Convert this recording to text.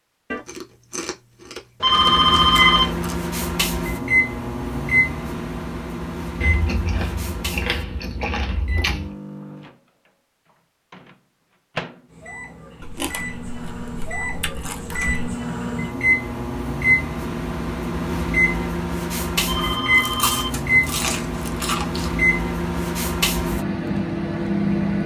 (no speech)